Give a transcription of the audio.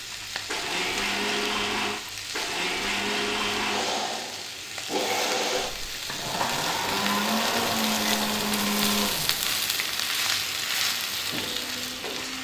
(no speech)